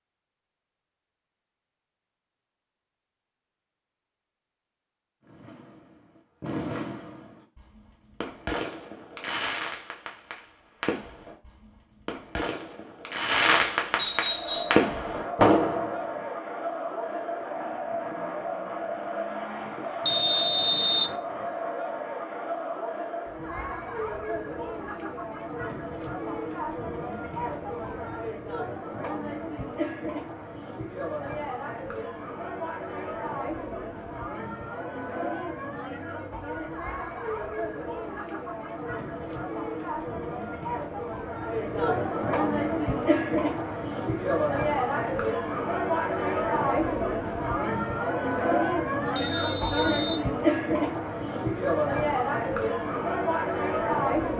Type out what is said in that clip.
(no speech)